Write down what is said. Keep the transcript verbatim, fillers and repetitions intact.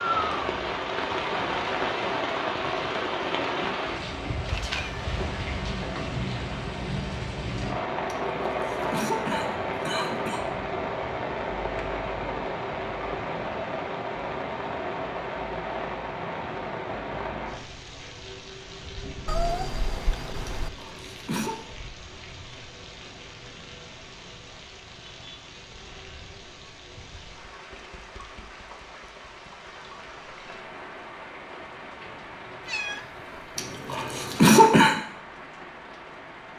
(no speech)